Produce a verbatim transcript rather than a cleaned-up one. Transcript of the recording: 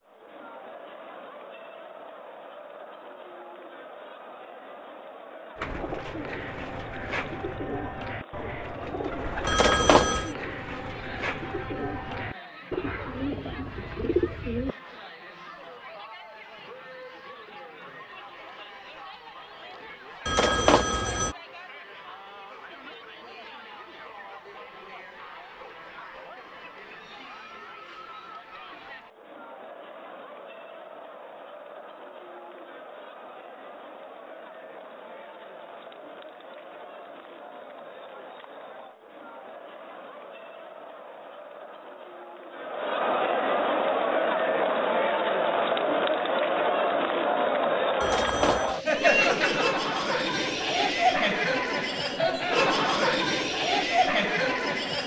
(no speech)